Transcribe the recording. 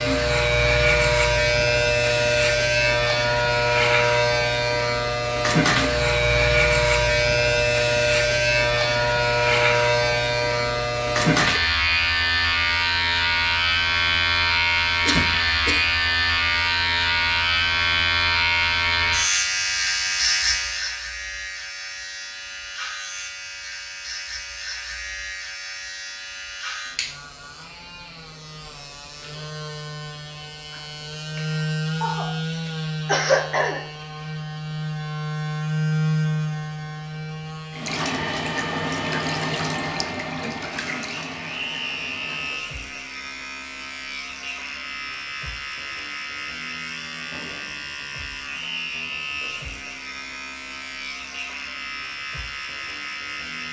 (no speech)